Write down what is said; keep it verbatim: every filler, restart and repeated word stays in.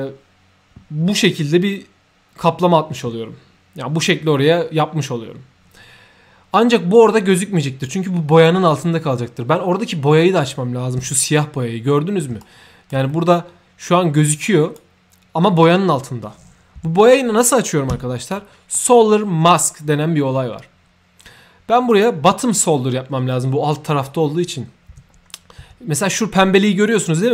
bu şekilde bir kaplama atmış oluyorum. Yani bu şekli oraya yapmış oluyorum. Ancak bu orada gözükmeyecektir. Çünkü bu boyanın altında kalacaktır. Ben oradaki boyayı da açmam lazım. Şu siyah boyayı gördünüz mü? Yani burada şu an gözüküyor ama boyanın altında. Bu boyayı nasıl açıyorum arkadaşlar? Solder mask denen bir olay var. Ben buraya bottom solder yapmam lazım bu alt tarafta olduğu için. Mesela şu pembeliği görüyorsunuz değil mi?